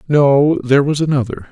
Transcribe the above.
No, there was another.